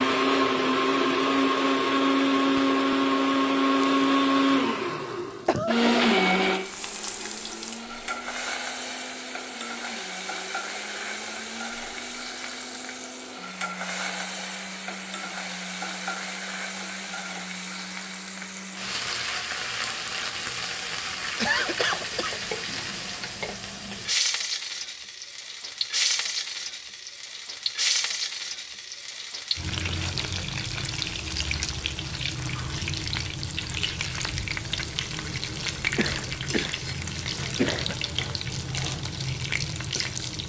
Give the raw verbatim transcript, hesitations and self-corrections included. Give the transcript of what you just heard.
(no speech)